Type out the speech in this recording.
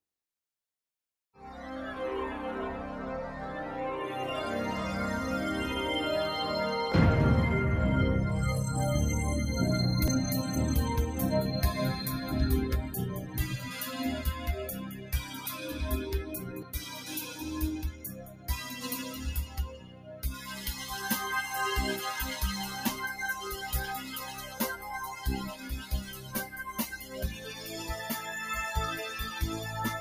(no speech)